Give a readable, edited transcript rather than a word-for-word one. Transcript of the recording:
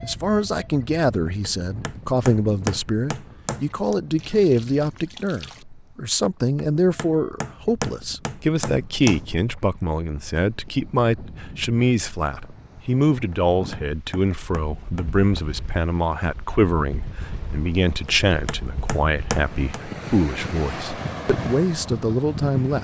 "As far as I can gather," he said, coughing above the spirit, "you call it decay of the optic nerve, or something, and therefore hopeless." "Give us that key, Kinch," Buck Mulligan said, "to keep my chemise flap." He moved Abdal's head to and fro, the brims of his Panama hat quivering, and began to chant in a quiet, happy, foolish voice. "At waste of the little time left